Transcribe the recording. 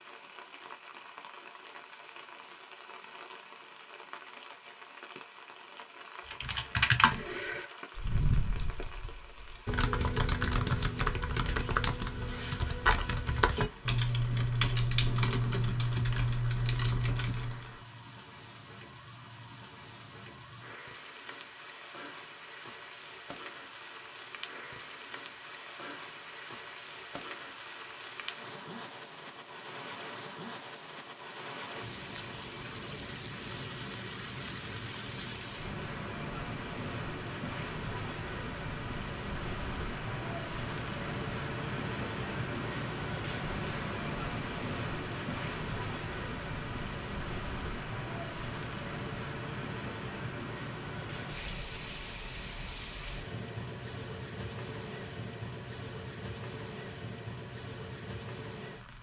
(no speech)